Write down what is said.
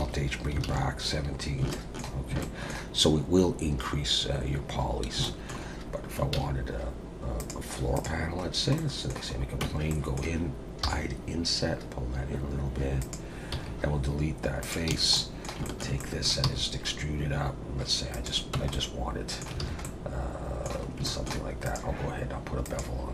voltage, bring it back 17. Okay, so it will increase your polys. But if I wanted a floor panel, let's say, make a plane, go in, I'd inset, pull that in a little bit. Then we'll delete that face. Take this and just extrude it up. Let's say I just wanted something like that. I'll go ahead, I'll put a bevel on